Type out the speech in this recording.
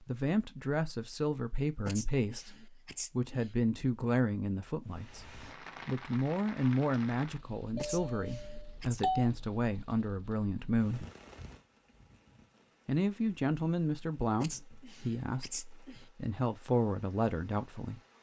The vamped dress of silver paper and paste, which had been too glaring in the footlights, looked more and more magical and silvery as it danced away under a brilliant moon. "Any of you gentlemen Mr. Blount?" he asked, and held forward a letter doubtfully.